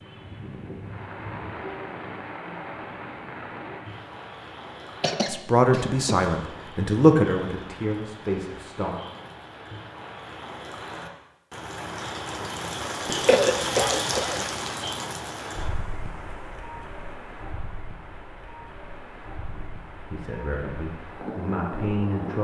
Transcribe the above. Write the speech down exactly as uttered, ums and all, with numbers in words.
It's brought her to be silent and to look at her with a tearless face of stone. He said reverently, "My pain and trouble